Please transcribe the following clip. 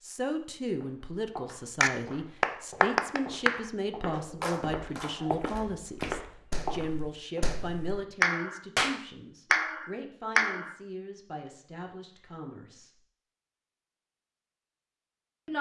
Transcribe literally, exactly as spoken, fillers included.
So too, in political society, statesmanship is made possible by traditional policies, generalship by military institutions, great financiers by established commerce.